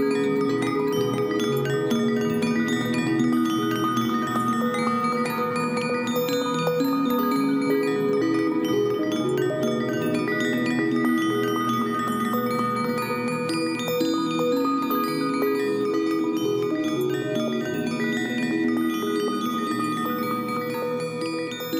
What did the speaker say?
(no speech)